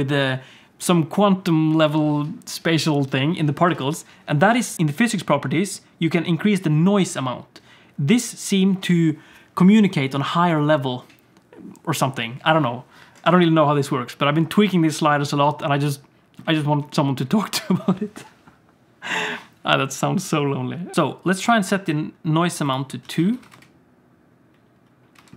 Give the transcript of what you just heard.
some quantum level spatial thing in the particles, and that is in the physics properties, you can increase the noise amount. This seemed to communicate on a higher level or something. I don't know. I don't really know how this works, but I've been tweaking these sliders a lot, and I just want someone to talk to about it. That sounds so lonely. So let's try and set the noise amount to 2.